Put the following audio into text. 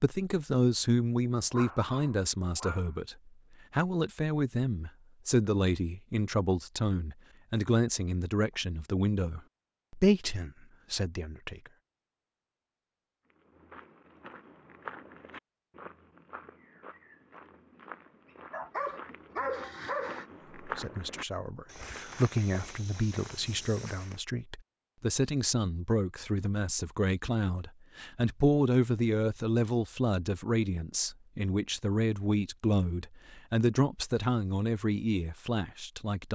But think of those whom we must leave behind us, Master Herbert. How will it fare with them?" said the lady in troubled tone, and glancing in the direction of the window. "Bayton," said the undertaker. said Mr. Sowerberry, looking after the beetle as he strode down the street. The setting sun broke through the mass of grey cloud, and poured over the earth a level flood of radiance, in which the red wheat glowed, and the drops that hung on every ear flashed like